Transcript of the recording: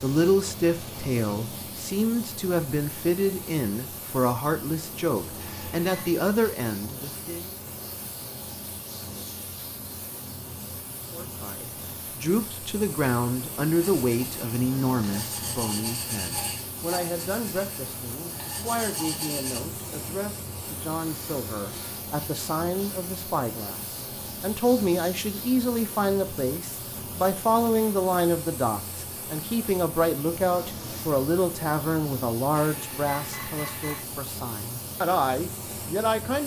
The little stiff tail seemed to have been fitted in for a heartless joke, and at the other end the thin drooped to the ground under the weight of an enormous bony head. When I had done breakfasting, the squire gave me a note addressed to John Silver at the sign of the Spyglass, and told me I should easily find the place by following the line of the docks and keeping a bright lookout for a little tavern with a large brass telescope for sign. Yet I kind